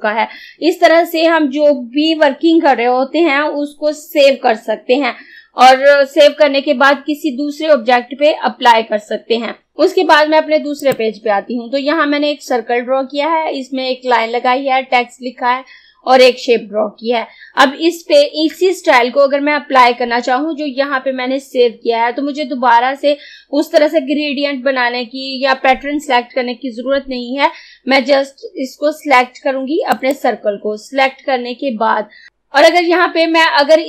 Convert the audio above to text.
का है। इस तरह से हम जो भी वर्किंग कर रहे होते हैं उसको सेव कर सकते हैं और सेव करने के बाद किसी दूसरे ऑब्जेक्ट पे अप्लाई कर सकते हैं। उसके बाद मैं अपने दूसरे पेज पे आती हूँ। तो यहाँ मैंने एक सर्कल ड्रॉ किया है, इसमें एक लाइन लगाई है, टेक्स्ट लिखा है और एक शेप ड्रॉ की है। अब इस पे इसी स्टाइल को अगर मैं अप्लाई करना चाहूँ जो यहाँ पे मैंने सेव किया है, तो मुझे दोबारा से उस तरह से ग्रेडियंट बनाने की या पैटर्न सेलेक्ट करने की जरूरत नहीं है। मैं जस्ट इसको सिलेक्ट करूंगी, अपने सर्कल को सिलेक्ट करने के बाद, और अगर यहाँ पे मैं